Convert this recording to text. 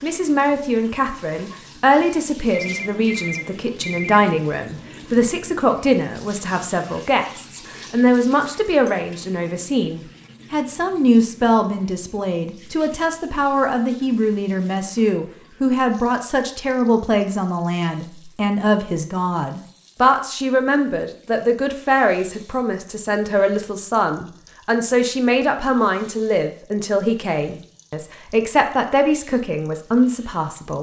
Mrs. Merrithew and Catherine early disappeared into the regions of the kitchen and dining room, for the 6 o'clock dinner was to have several guests, and there was much to be arranged and overseen. Had some new spell been displayed to attest the power of the Hebrew leader Mesu, who had brought such terrible plagues on the land, and of his God? But she remembered that the good fairies had promised to send her a little son, and so she made up her mind to live until he came, except that Debbie's cooking was unsurpassable.